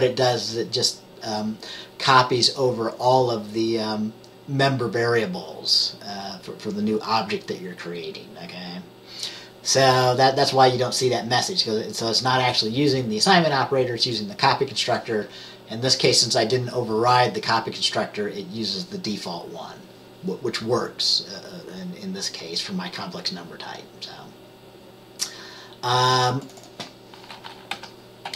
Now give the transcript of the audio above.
It does, it just copies over all of the member variables for the new object that you're creating. Okay, so that's why you don't see that message. So it's not actually using the assignment operator, it's using the copy constructor. In this case, since I didn't override the copy constructor, it uses the default one, which works in this case for my complex number type. So.